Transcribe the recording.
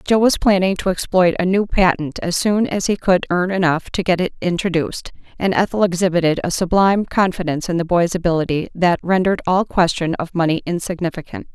Joe was planning to exploit a new patent as soon as he could earn enough to get it introduced, and Ethel exhibited a sublime confidence in the boy's ability that rendered all question of money insignificant.